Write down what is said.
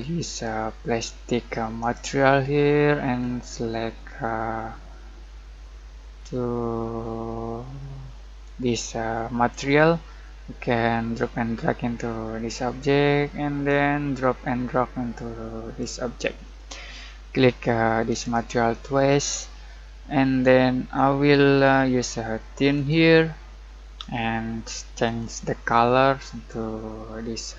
is a plastic material here, and it's like to this material you can drop and drag into this object, and then drop and drag into this object. Click this material twice, and then I will use a tint here and change the colors to this